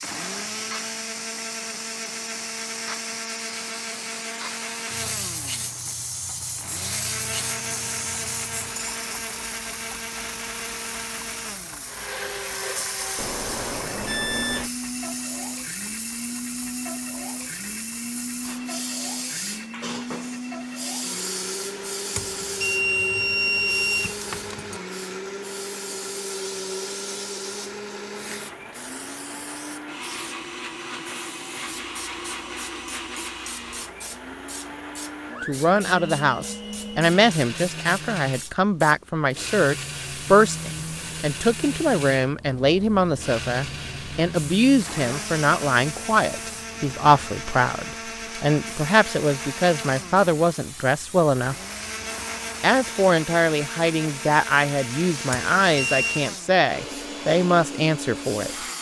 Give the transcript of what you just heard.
To run out of the house, and I met him just after I had come back from my search, bursting, and took him to my room and laid him on the sofa and abused him for not lying quiet. He's awfully proud, and perhaps it was because my father wasn't dressed well enough. As for entirely hiding that I had used my eyes, I can't say. They must answer for it.